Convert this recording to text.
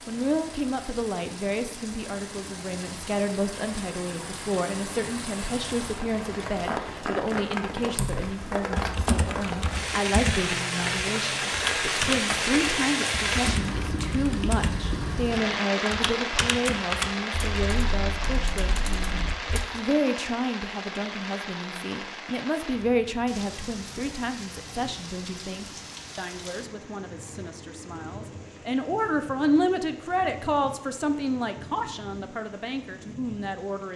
When Muriel came up to the light, various skimpy articles of raiment scattered most untidily at the floor, and a certain tempestuous appearance of the bed were the only indications of any presence of the owner. I like David's imagination, but spring 3 times its precaution is too much. Dan and I are going to go to the Play House and Mr. William Bell's church for a few. It's very trying to have a drunken husband, you see, and it must be very trying to have twins 3 times in succession, don't you think? Danglars, with one of his sinister smiles. An order for unlimited credit calls for something like caution on the part of the banker to whom that order